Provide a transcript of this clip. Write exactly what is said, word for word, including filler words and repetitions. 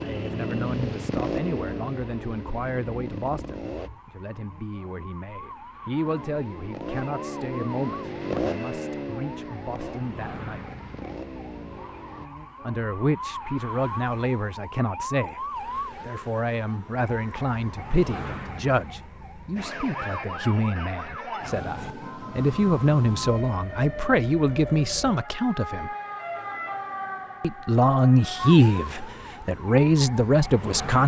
I have never known him to stop anywhere longer than to inquire the way to Boston. To let him be where he may, he will tell you he cannot stay a moment, but must reach Boston that night. Under which Peter Rugg now labors I cannot say. Therefore I am rather inclined to pity than to judge. You speak like a humane man, said I, and if you have known him so long, I pray you will give me some account of him. A long heave that raised the rest of Wisconsin